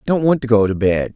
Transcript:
don't want to go to bed.